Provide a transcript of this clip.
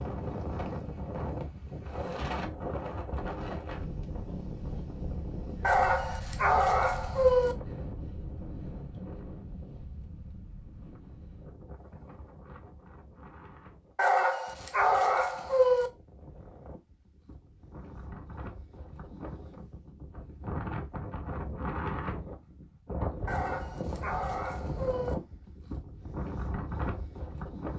(no speech)